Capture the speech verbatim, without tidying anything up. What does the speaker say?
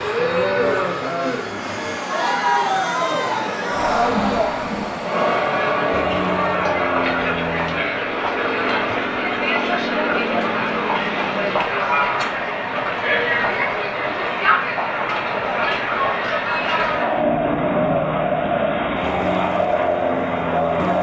(no speech)